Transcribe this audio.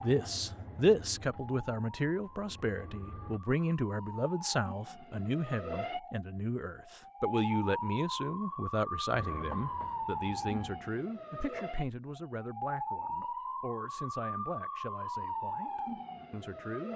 This, coupled with our material prosperity, will bring into our beloved South a new heaven and a new earth. But will you let me assume, without reciting them, that these things are true? The picture painted was a rather black one, or since I am black, shall I say white? Things are true?